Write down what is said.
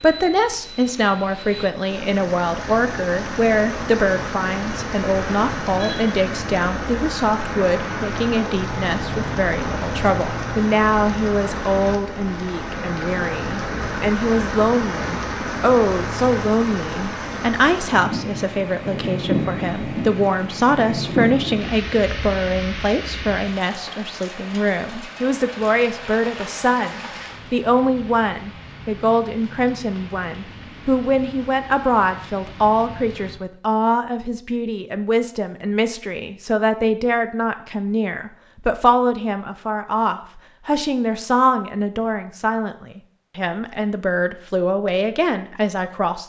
But the nest is now more frequently in a wild orchard, where the bird finds an old knothole and digs down through the soft wood, making a deep nest with very little trouble. But now he was old and weak and weary, and he was lonely. Oh, so lonely. An ice house is a favorite location for him, the warm sawdust furnishing a good burrowing place for a nest or sleeping room. He was the glorious bird of the sun, the only one, the golden crimson one, who when he went abroad filled all creatures with awe of his beauty and wisdom and mystery, so that they dared not come near, but followed him afar off, hushing their song and adoring silently him. And the bird flew away again as I crossed